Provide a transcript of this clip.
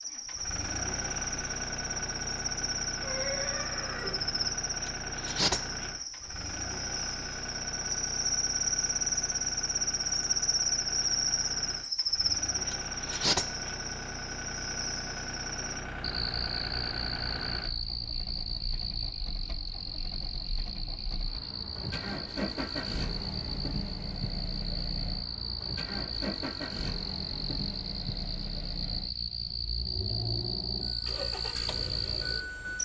(no speech)